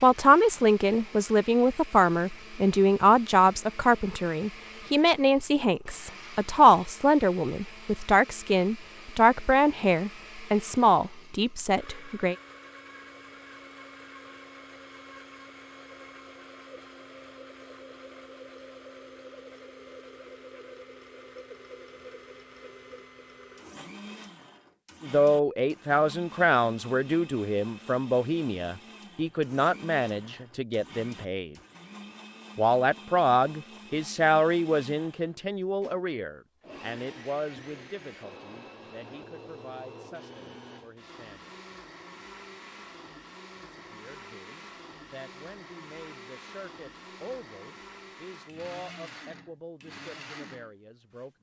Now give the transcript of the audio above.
While Thomas Lincoln was living with a farmer and doing odd jobs of carpentering, he met Nancy Hanks, a tall, slender woman with dark skin, dark brown hair, and small, deep-set gray eyes. Though 8,000 crowns were due to him from Bohemia, he could not manage to get them paid. While at Prague, his salary was in continual arrear, and it was with difficulty that he could provide sustenance for his family. That when he made the circuit oval, his law of equable description of areas broke